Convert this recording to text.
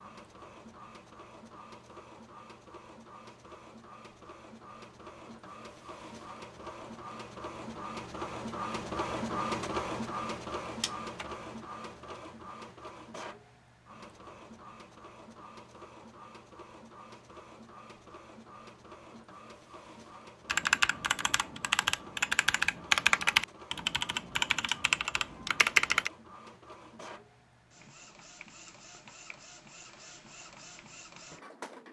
(no speech)